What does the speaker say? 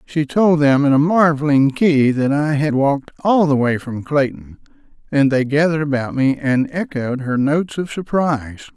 She told them in a marveling key that I had walked all the way from Clayton, and they gathered about me and echoed her notes of surprise.